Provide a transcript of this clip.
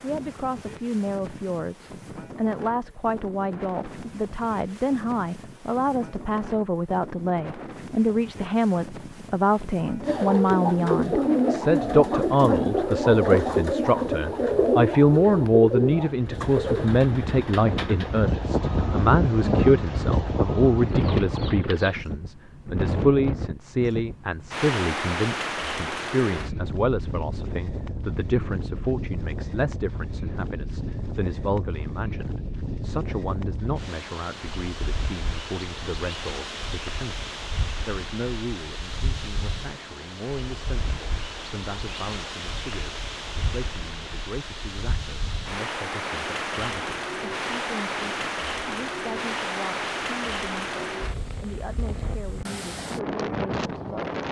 We had to cross a few narrow fjords, and at last quite a wide gulf. The tide, then high, allowed us to pass over without delay, and to reach the hamlet of Alftain, 1 mile beyond. Said Dr. Arnold, the celebrated instructor, "I feel more and more the need of intercourse with men who take life in earnest. A man who has cured himself of all ridiculous prepossessions, and is fully, sincerely, and civilly convinced from experience as well as philosophy that the difference of fortune makes less difference in happiness than is vulgarly imagined. Such a one does not measure out degrees of esteem according to the rental of his affinity. There is no rule in thinking of factory more indispensable than that of balancing the figures, placing them with the greatest exactness and less positive extravagance. This fragment of rock trembled beneath us, and the utmost care was needed to avoid waves of flood.